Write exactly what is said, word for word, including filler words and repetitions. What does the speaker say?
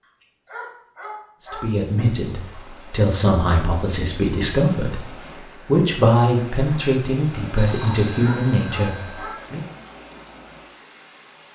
Must be admitted till some hypothesis be discovered, which by penetrating deeper into human nature may